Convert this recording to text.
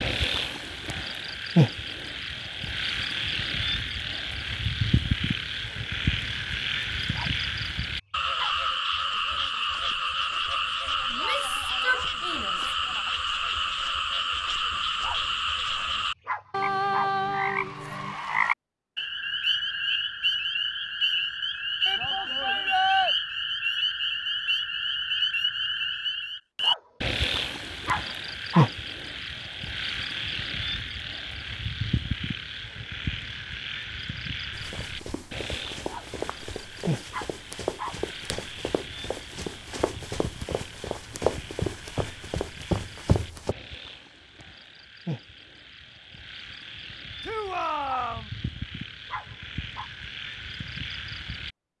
(no speech)